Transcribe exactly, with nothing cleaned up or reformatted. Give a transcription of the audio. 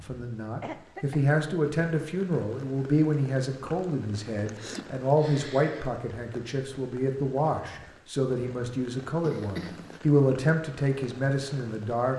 often than not. If he has to attend a funeral, it will be when he has a cold in his head, and all his white pocket handkerchiefs will be at the wash, so that he must use a colored one. He will attempt to take his medicine in the dark,